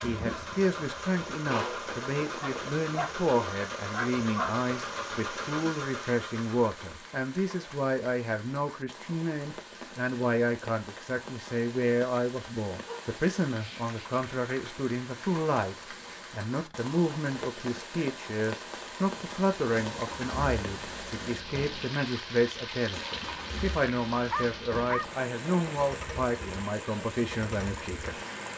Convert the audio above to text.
He had scarcely strength enough to bathe his burning forehead and gleaming eyes with cool, refreshing water. And this is why I have no Christian name, and why I can't exactly say where I was born. The prisoner, on the contrary, stood in the full light, and not the movement of his features, not the fluttering of an eyelid, could escape the magistrate's attention. If I know myself aright, I have no more fight in my composition than a chicken.